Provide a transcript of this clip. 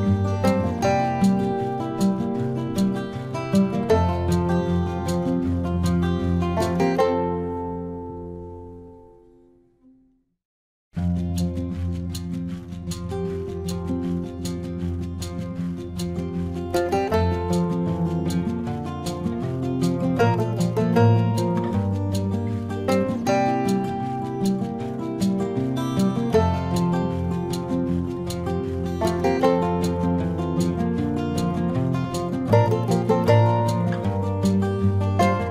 (no speech)